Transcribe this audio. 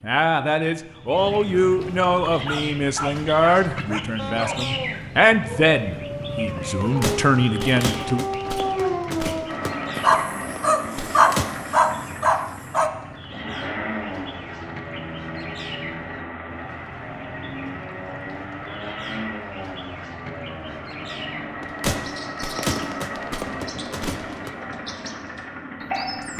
That is all you know of me, Miss Lingard, returned Bascom. And then, he resumed, turning again to...